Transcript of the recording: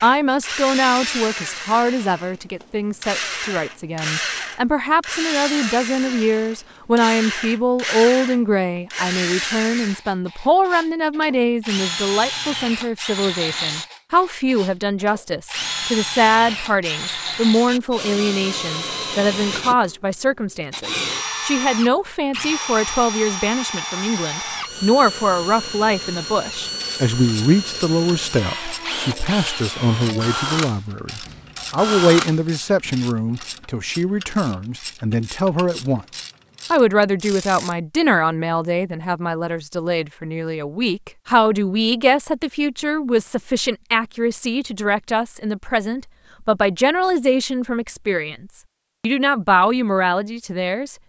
I must go now to work as hard as ever to get things set to rights again, and perhaps in another dozen of years, when I am feeble, old, and gray, I may return and spend the poor remnant of my days in this delightful center of civilization. How few have done justice to the sad partings, the mournful alienations that have been caused by circumstances. She had no fancy for a 12 years' banishment from England, nor for a rough life in the bush. As we reached the lower step, she passed us on her way to the library. I will wait in the reception room till she returns and then tell her at once. I would rather do without my dinner on mail day than have my letters delayed for nearly a week. How do we guess at the future with sufficient accuracy to direct us in the present, but by generalization from experience? You do not bow your morality to theirs.